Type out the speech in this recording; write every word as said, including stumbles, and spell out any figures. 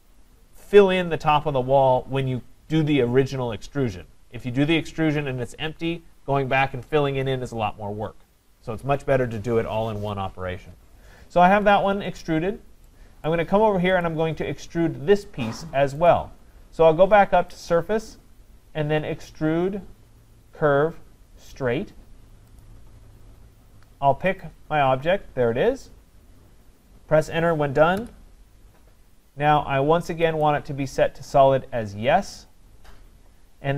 fill in the top of the wall when you do the original extrusion. If you do the extrusion and it's empty, going back and filling it in is a lot more work. So it's much better to do it all in one operation. So I have that one extruded. I'm going to come over here and I'm going to extrude this piece as well. So I'll go back up to Surface and then Extrude, Curve, Straight. I'll pick my object. There it is. Press Enter when done. Now I once again want it to be set to solid as yes.